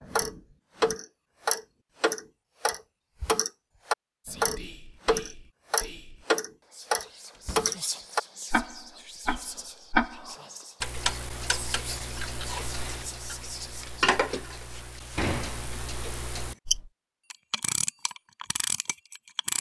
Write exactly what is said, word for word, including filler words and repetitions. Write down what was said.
(no speech)